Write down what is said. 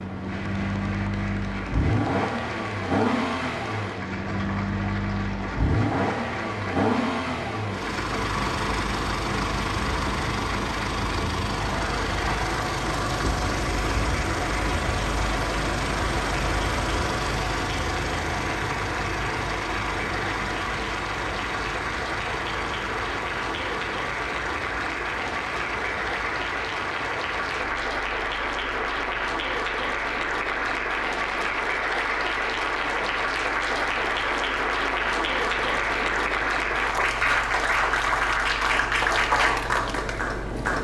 (no speech)